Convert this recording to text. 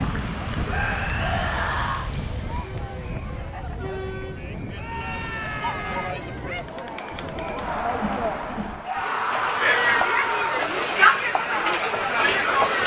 (no speech)